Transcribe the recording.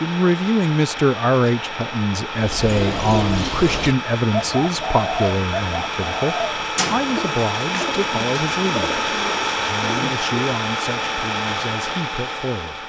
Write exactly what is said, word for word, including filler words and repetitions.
reviewing Mister R H Hutton's essay on Christian Evidences, Popular and Critical, I was obliged to follow his lead and issue on such pleas as he put forward.